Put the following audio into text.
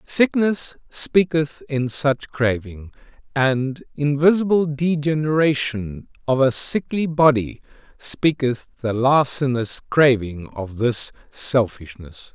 Sickness speaketh in such craving, and invisible degeneration of a sickly body speaketh the larcenous craving of this selfishness.